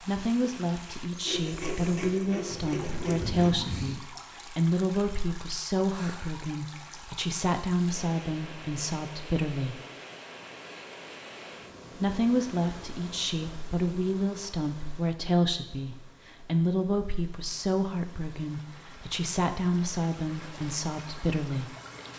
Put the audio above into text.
Nothing was left to each sheep but a wee little stump where a tail should be, and little Bo Peep was so heartbroken that she sat down beside them and sobbed bitterly. Nothing was left to each sheep but a wee little stump where a tail should be, and little Bo Peep was so heartbroken that she sat down beside them and sobbed bitterly.